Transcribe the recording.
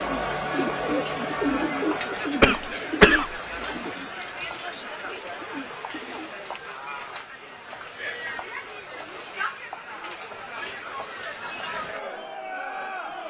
(no speech)